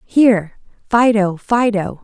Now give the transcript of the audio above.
Here, Fido, Fido.